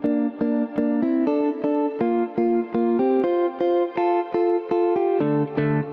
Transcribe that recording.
(no speech)